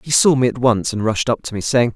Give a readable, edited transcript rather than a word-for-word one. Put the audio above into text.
He saw me at once and rushed up to me, saying,